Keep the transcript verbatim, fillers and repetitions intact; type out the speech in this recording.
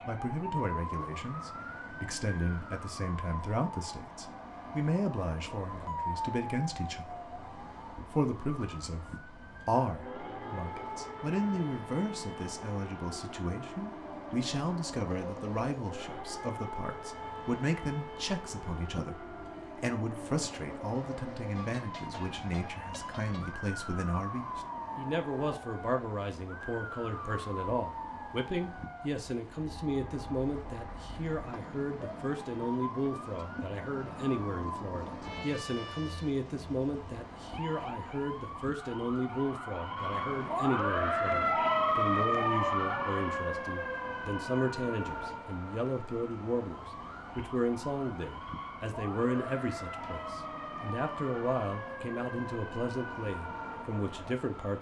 By prohibitory regulations, extending at the same time throughout the states, we may oblige foreign countries to bid against each other for the privileges of our markets. But in the reverse of this eligible situation, we shall discover that the rivalships of the parts would make them checks upon each other, and would frustrate all the tempting advantages which nature has kindly placed within our reach. He never was for barbarizing a poor colored person at all. Whipping? Yes, and it comes to me at this moment that here I heard the first and only bullfrog that I heard anywhere in Florida. Yes, and it comes to me at this moment that here I heard the first and only bullfrog that I heard anywhere in Florida, being more unusual or interesting than summer tanagers and yellow-throated warblers, which were in song there, as they were in every such place. And after a while came out into a pleasant glade, from which different parts